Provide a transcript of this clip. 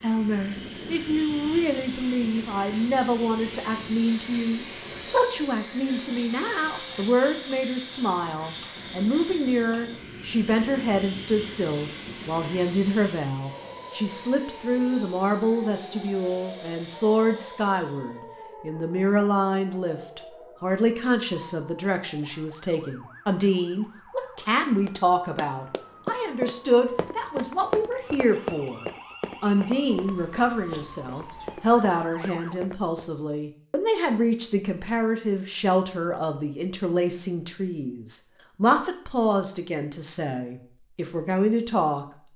Elmer, if you really believe I never wanted to act mean to you, don't you act mean to me now." The words made her smile, and moving nearer, she bent her head and stood still while he undid her veil. She slipped through the marble vestibule and soared skyward in the mirror lined lift, hardly conscious of the direction she was taking. "Undine, what can we talk about? I understood that was what we were here for." Undine, recovering herself, held out her hand impulsively. When they had reached the comparative shelter of the interlacing trees, Moffatt paused again to say: "If we're going to talk